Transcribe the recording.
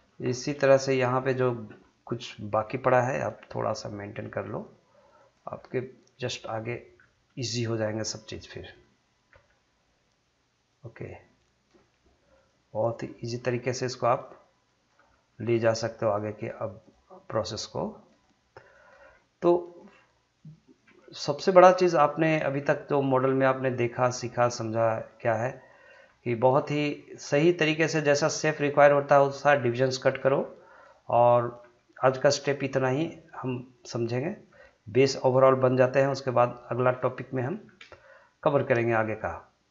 इसी तरह से यहाँ पे जो कुछ बाकी पड़ा है आप थोड़ा सा मेंटेन कर लो, आपके जस्ट आगे इजी हो जाएंगे सब चीज़ फिर। ओके, बहुत ही इजी तरीके से इसको आप ले जा सकते हो आगे के अब प्रोसेस को। तो सबसे बड़ा चीज़ आपने अभी तक जो मॉडल में आपने देखा, सीखा, समझा क्या है कि बहुत ही सही तरीके से जैसा सेफ रिक्वायर होता है उस सारे डिविजन्स कट करो। और आज का स्टेप इतना ही हम समझेंगे, बेस ओवरऑल बन जाते हैं, उसके बाद अगला टॉपिक में हम कवर करेंगे आगे का।